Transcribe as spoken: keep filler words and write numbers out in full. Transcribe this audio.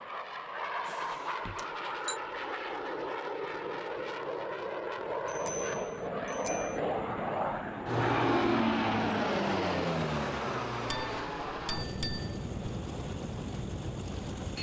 (no speech)